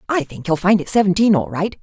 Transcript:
I think you'll find it 17 all right.